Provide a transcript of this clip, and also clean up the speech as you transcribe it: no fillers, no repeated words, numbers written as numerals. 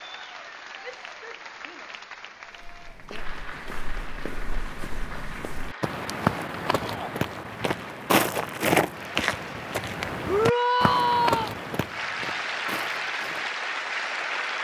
(no speech)